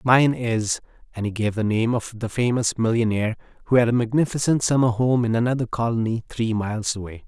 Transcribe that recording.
Mine is," and he gave the name of the famous millionaire who had a magnificent summer home in another colony 3 miles away.